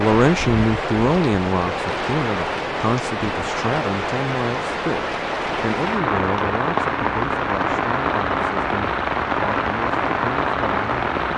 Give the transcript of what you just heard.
Laurentian and Huronian rocks of Canada constitute the stratum 10 miles thick, and everywhere the rocks at the base of our stratum system are the most dense.